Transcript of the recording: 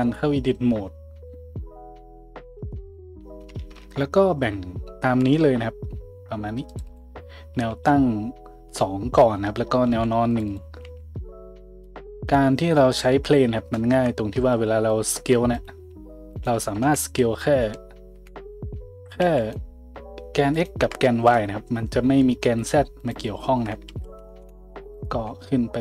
การเข้า Edit Mode แล้วก็แบ่งตามนี้เลยนะครับประมาณนี้แนวตั้ง2ก่อนนะครับแล้วก็แนวนอน1การที่เราใช้เพลนครับมันง่ายตรงที่ว่าเวลาเราสเกลเนี่ยเราสามารถสเกลแค่แกน x กับแกน y นะครับมันจะไม่มีแกน z มาเกี่ยวข้องนะครับก็ขึ้นไป